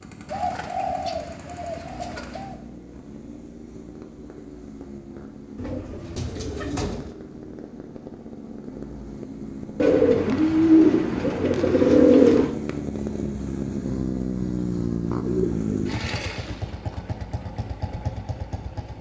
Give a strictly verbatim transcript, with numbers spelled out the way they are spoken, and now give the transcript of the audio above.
(no speech)